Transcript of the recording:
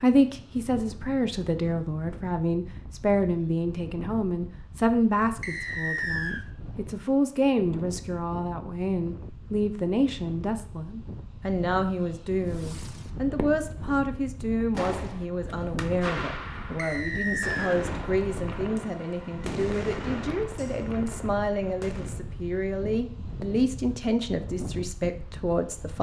I think he says his prayers to the dear Lord for having spared him being taken home and 7 baskets full tonight. It's a fool's game to risk your all that way and leave the nation desolate. And now he was doomed. And the worst part of his doom was that he was unaware of it. Well, you didn't suppose degrees and things had anything to do with it, did you? Said Edwin, smiling a little superiorly. The least intention of disrespect towards the